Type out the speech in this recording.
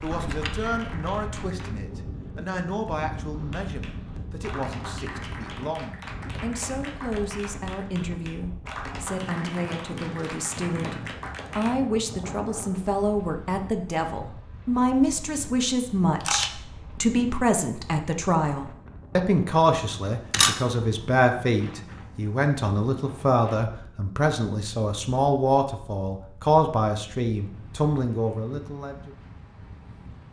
There wasn't a turn nor a twist in it, and I know by actual measurement that it wasn't 60 feet long. And so closes our interview, said Andrea to the worthy steward. I wish the troublesome fellow were at the devil. My mistress wishes much to be present at the trial. Stepping cautiously because of his bare feet, he went on a little further and presently saw a small waterfall caused by a stream tumbling over a little ledge.